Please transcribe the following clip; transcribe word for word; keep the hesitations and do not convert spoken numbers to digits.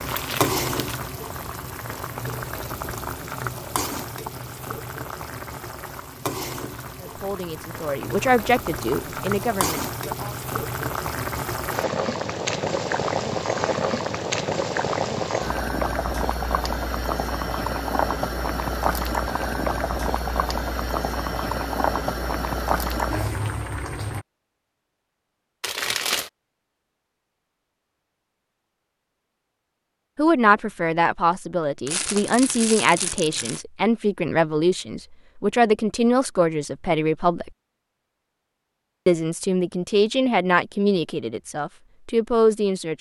Holding its authority, which are objected to in a government. Who would not prefer that possibility to the unceasing agitations and frequent revolutions, which are the continual scourges of petty republic? Citizens to whom the contagion had not communicated itself, to oppose the insurgents.